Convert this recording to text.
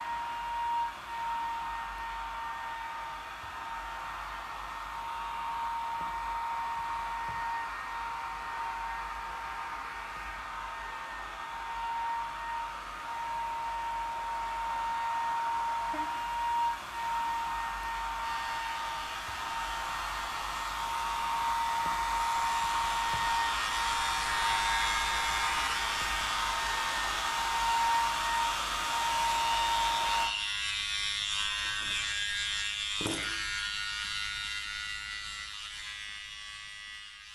(no speech)